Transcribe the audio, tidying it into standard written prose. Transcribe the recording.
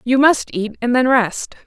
You must eat and then rest.